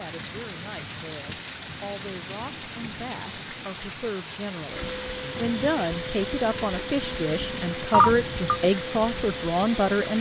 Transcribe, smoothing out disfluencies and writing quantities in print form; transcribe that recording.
It's very nice there. Although rock and bass are preferred generally. When done, take it up on a fish dish and cover it with egg sauce or drawn butter and